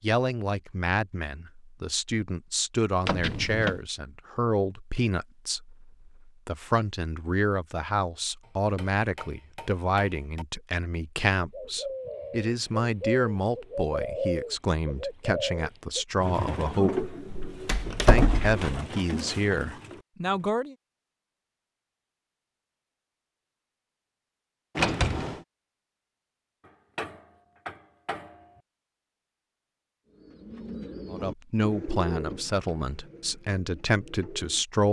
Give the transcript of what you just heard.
Yelling like madmen, the students stood on their chairs and hurled peanuts, the front and rear of the house automatically dividing into enemy camps. "It is my dear Maltboy," he exclaimed, catching at the straw of a hope. "Thank heaven he is here." Now, Guardian. Up no plan of settlement and attempted to stroll